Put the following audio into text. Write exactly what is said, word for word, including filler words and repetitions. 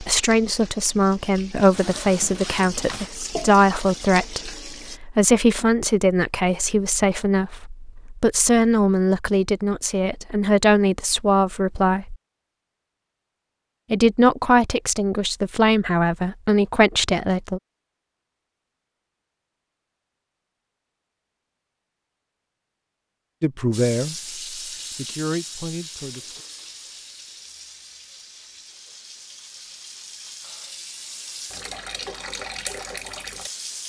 A strange sort of smile came over the face of the Count at this direful threat, as if he fancied in that case he was safe enough. But Sir Norman luckily did not see it, and heard only the suave reply. It did not quite extinguish the flame, however, only quenched it a little. De Prouvaire, the curate pointed toward the...